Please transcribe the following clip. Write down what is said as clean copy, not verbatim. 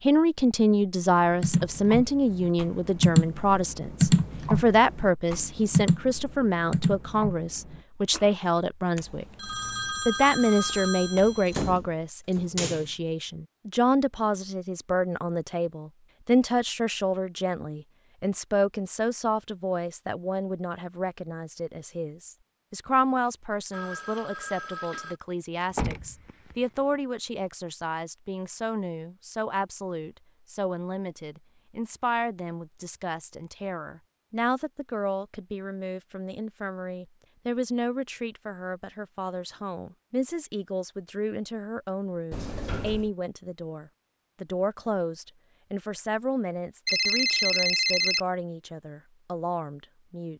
Henry continued desirous of cementing a union with the German Protestants, and for that purpose he sent Christopher Mount to a congress which they held at Brunswick. But that minister made no great progress in his negotiation. John deposited his burden on the table, then touched her shoulder gently, and spoke in so soft a voice that one would not have recognized it as his. As Cromwell's person was little acceptable to the ecclesiastics, the authority which he exercised, being so new, so absolute, so unlimited, inspired them with disgust and terror. Now that the girl could be removed from the infirmary, there was no retreat for her but her father's home. Mrs. Eagles withdrew into her own room. Amy went to the door. The door closed, and for several minutes the three children stood regarding each other, alarmed, mute.